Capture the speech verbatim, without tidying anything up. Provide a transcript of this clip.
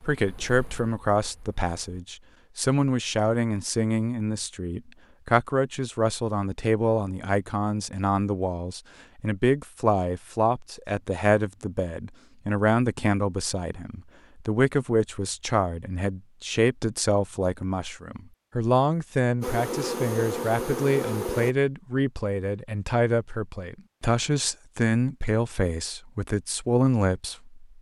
Cricket chirped from across the passage. Someone was shouting and singing in the street. Cockroaches rustled on the table, on the icons, and on the walls, and a big fly flopped at the head of the bed and around the candle beside him, the wick of which was charred and had shaped itself like a mushroom. Her long, thin, practiced fingers rapidly unplaited, replaited, and tied up her plate. Tasha's thin, pale face, with its swollen lips,